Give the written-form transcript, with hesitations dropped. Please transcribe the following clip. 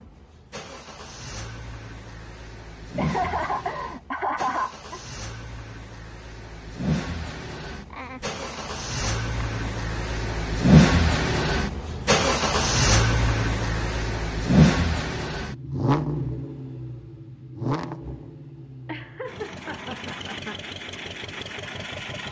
(no speech)